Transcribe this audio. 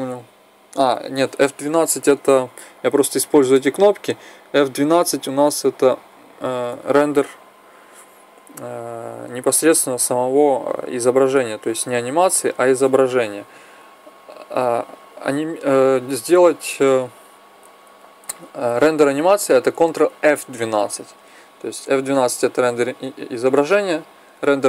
Нет, F12 это... Я просто использую эти кнопки. F12 у нас это рендер непосредственно самого изображения. То есть не анимации, а изображения. Сделать рендер анимации это Ctrl F12. То есть F12 это рендер изображения, рендер